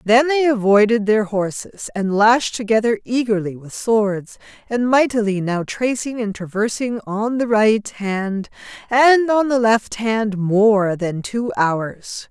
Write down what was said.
Then they avoided their horses, and lashed together eagerly with swords, and mightily now tracing and traversing on the right hand, and on the left hand more than 2 hours.